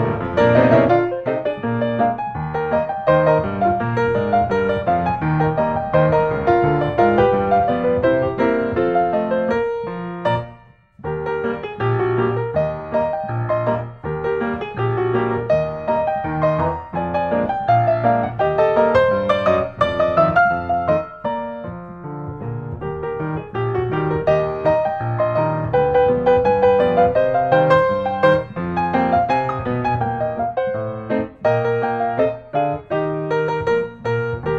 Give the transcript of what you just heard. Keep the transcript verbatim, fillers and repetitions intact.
(no speech)